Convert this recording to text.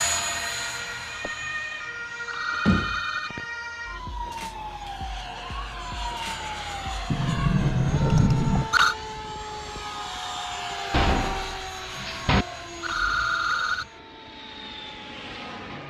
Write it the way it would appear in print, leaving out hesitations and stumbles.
(no speech)